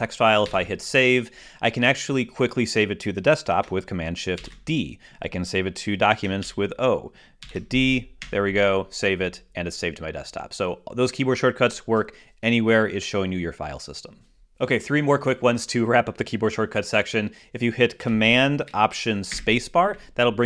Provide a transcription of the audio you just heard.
text file. If I hit save, I can actually quickly save it to the desktop with Command-Shift-D. I can save it to documents with O. Hit D, there we go, save it, and it's saved to my desktop. So those keyboard shortcuts work anywhere it's showing you your file system. Okay, 3 more quick ones to wrap up the keyboard shortcut section. If you hit Command-Option-Spacebar, that'll bring